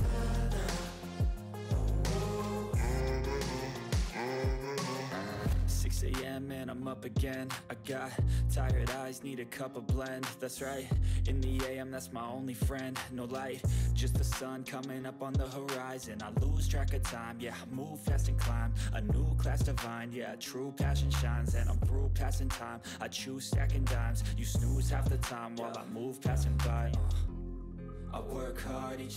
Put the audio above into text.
6 a.m. and I'm up again. I got tired eyes, need a cup of blend. That's right, in the AM, that's my only friend. No light, just the sun coming up on the horizon. I lose track of time, yeah, I move fast and climb a new class divine, yeah, true passion shines. And I'm through passing time, I choose stacking dimes. You snooze half the time while I move passing by. I work hard each